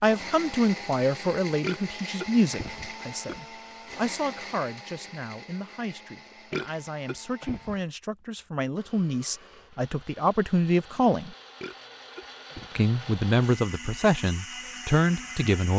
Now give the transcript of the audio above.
"I have come to inquire for a lady who teaches music," I said. "I saw a card just now in the High Street, and as I am searching for instructors for my little niece, I took the opportunity of calling." King, with the members of the procession, turned to give an order.